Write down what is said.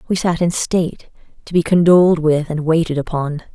We sat in state, to be condoled with and waited upon.